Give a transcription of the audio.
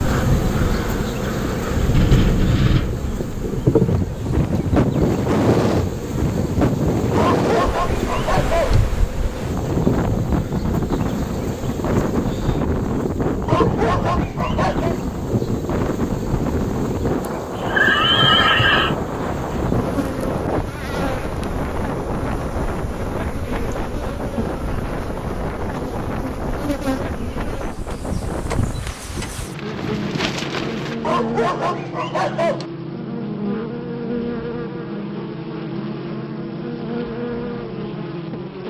(no speech)